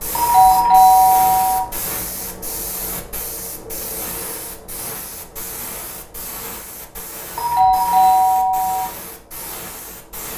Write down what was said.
(no speech)